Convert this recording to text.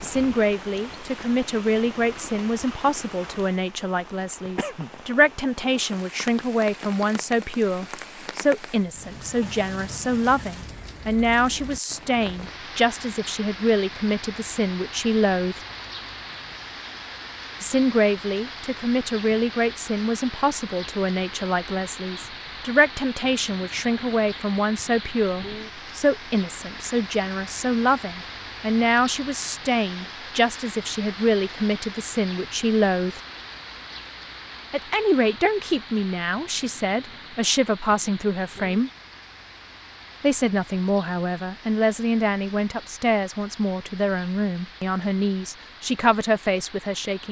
sin gravely. To commit a really great sin was impossible to a nature like Leslie's. Direct temptation would shrink away from one so pure, so innocent, so generous, so loving. And now she was stained, just as if she had really committed the sin which she loathed. Sin gravely. To commit a really great sin was impossible to a nature like Leslie's. Direct temptation would shrink away from one so pure, so innocent, so generous, so loving. And now she was stained, just as if she had really committed the sin which she loathed. "At any rate, don't keep me now," she said, a shiver passing through her frame. They said nothing more, however, and Leslie and Annie went upstairs once more to their own room. On her knees, she covered her face with her shaking